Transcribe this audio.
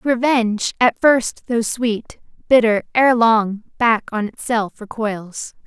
Revenge, at first though sweet, bitter, ere long, back on itself recoils.